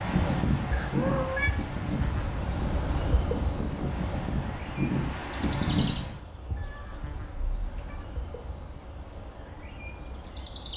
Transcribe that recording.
(no speech)